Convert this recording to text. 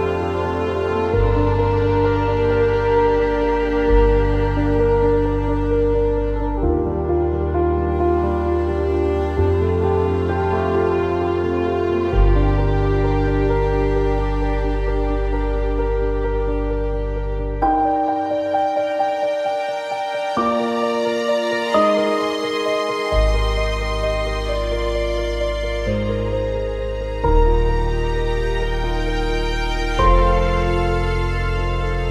(no speech)